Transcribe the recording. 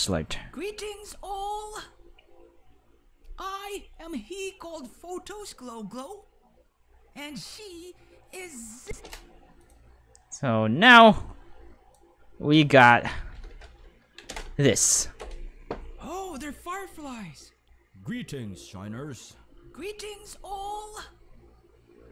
Slide. Greetings all. I am he called Photos Glow, and she is. So now we got this. Oh, they're fireflies. Greetings, Shiners. Greetings all.